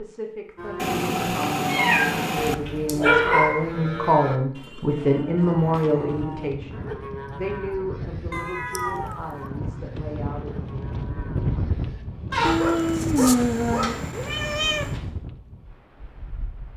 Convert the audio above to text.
specific Colin with an immemorial invitation. They knew of the little jeweled islands that lay out in the